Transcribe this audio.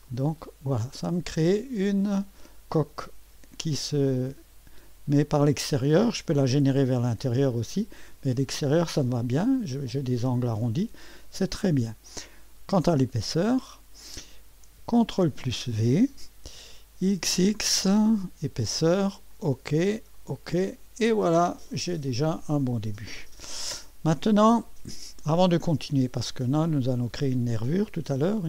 Donc voilà, ça me crée une coque qui se met par l'extérieur. Je peux la générer vers l'intérieur aussi, mais l'extérieur ça me va bien, j'ai des angles arrondis, c'est très bien. Quant à l'épaisseur, CTRL+V, XX, épaisseur, OK, OK, et voilà, j'ai déjà un bon début. Maintenant, avant de continuer, parce que là nous allons créer une nervure tout à l'heure,